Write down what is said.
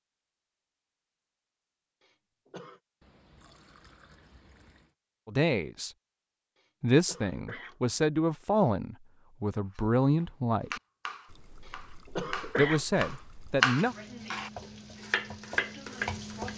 Days. This thing was said to have fallen with a brilliant light. It was said that